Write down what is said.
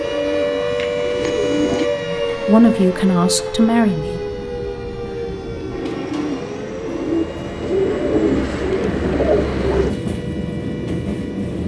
One of you can ask to marry me.